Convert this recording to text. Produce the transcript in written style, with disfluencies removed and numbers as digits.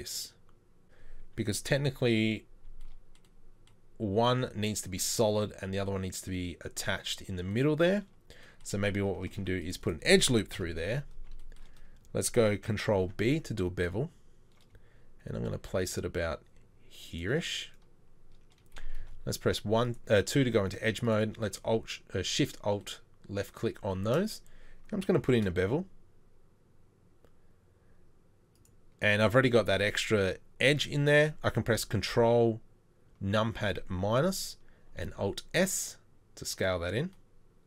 because technically one needs to be solid and the other one needs to be attached in the middle there. So maybe what we can do is put an edge loop through there. Let's go Control B to do a bevel, and I'm going to place it about here-ish. Let's press 2 to go into edge mode. Let's Shift Alt left click on those. I'm just going to put in a bevel, and I've already got that extra edge in there. I can press Control Numpad minus and Alt S to scale that in.